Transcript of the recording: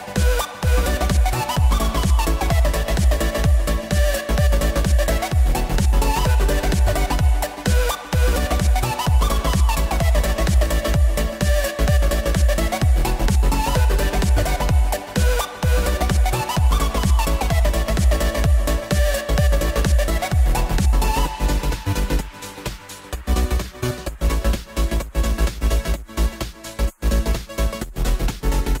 (no speech)